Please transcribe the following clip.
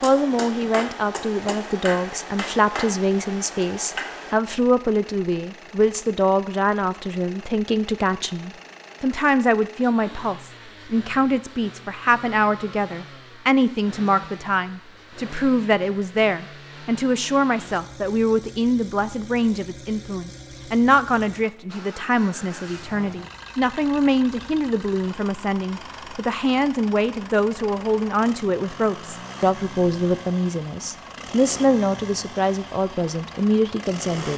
Furthermore, he went up to one of the dogs and flapped his wings in his face and flew up a little way, whilst the dog ran after him, thinking to catch him. Sometimes I would feel my pulse and count its beats for half an hour together, anything to mark the time, to prove that it was there, and to assure myself that we were within the blessed range of its influence, and not gone adrift into the timelessness of eternity. Nothing remained to hinder the balloon from ascending, but the hands and weight of those who were holding on to it with ropes. The dog proposed with uneasiness. Miss Milner, to the surprise of all present, immediately consented,